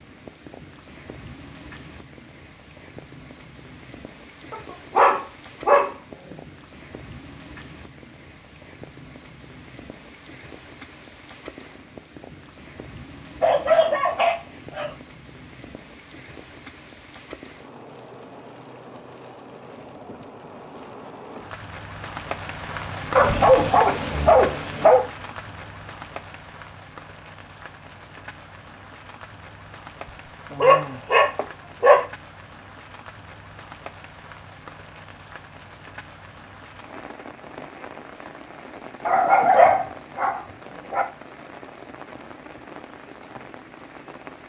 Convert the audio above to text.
(no speech)